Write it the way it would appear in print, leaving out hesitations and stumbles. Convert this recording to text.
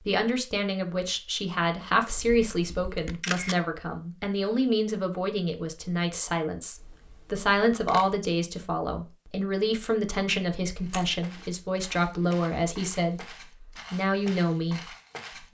the understanding of which she had half seriously spoken must never come, and the only means of avoiding it was tonight's silence, the silence of all the days to follow. In relief from the tension of his confession, his voice dropped lower as he said, "Now you know me."